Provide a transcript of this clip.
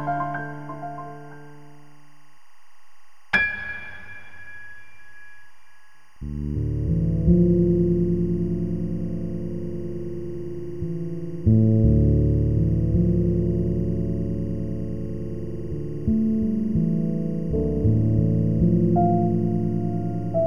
(no speech)